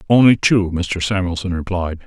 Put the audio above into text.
"Only 2, Mr. Samuelson replied.